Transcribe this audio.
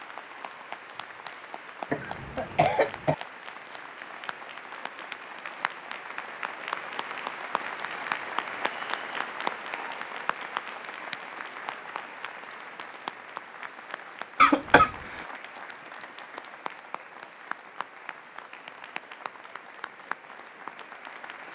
(no speech)